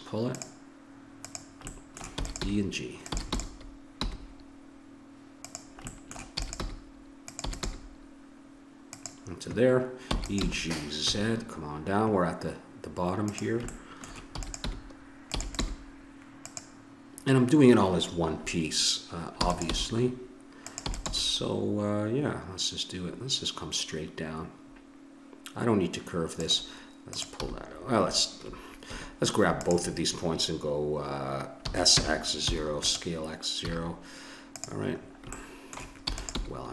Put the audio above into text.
pull it, D and G. Into there, E, G, Z, come on down, we're at the bottom here. And I'm doing it all as one piece, obviously. So yeah, let's just do it. Let's just come straight down. I don't need to curve this. Let's pull that out. Well, let's grab both of these points and go SX0, scale X0. All right. Well,